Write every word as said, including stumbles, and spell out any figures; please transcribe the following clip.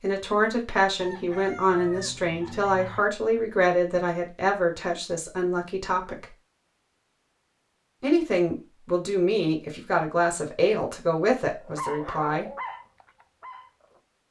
In a torrent of passion he went on in this strain, till I heartily regretted that I had ever touched this unlucky topic. "Anything will do me if you've got a glass of ale to go with it," was the reply.